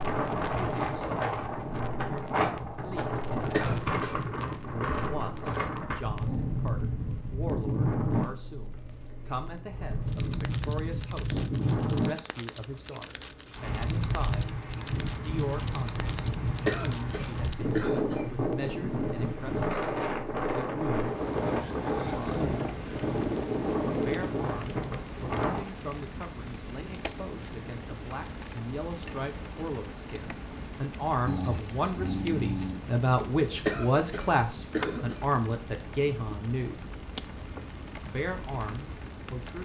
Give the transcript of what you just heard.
At once Joss, Carter, Warlord, and Barsoom come at the head of a victorious host to the rescue of his daughter, and at his side Djor Kantos, whom he has defeated with measured and impressive step, but wounds which still remain. A bare arm, protruding from the coverings, lay exposed against a black and yellow striped orlop skin, an arm of wondrous beauty about which was clasped an armlet that Gahan knew. Bare arm, protruding